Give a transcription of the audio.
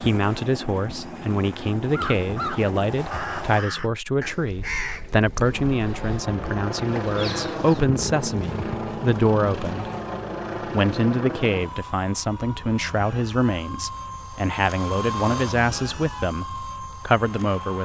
He mounted his horse, and when he came to the cave, he alighted, tied his horse to a tree, then approaching the entrance and pronouncing the words, "Open, Sesame!" the door opened, went into the cave to find something to enshroud his remains, and having loaded one of his asses with them, covered them over with